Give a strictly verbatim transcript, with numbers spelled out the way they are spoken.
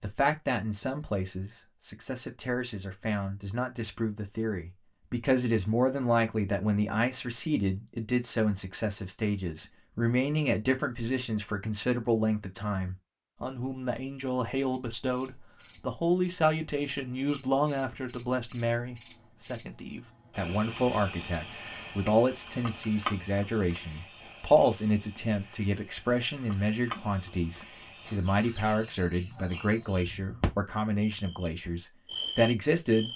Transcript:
The fact that in some places successive terraces are found does not disprove the theory, because it is more than likely that when the ice receded, it did so in successive stages, remaining at different positions for a considerable length of time. On whom the angel hail bestowed, the holy salutation used long after to blessed Mary, Second Eve. That wonderful architect, with all its tendencies to exaggeration, palls in its attempt to give expression in measured quantities to the mighty power exerted by the great glacier, or combination of glaciers, that existed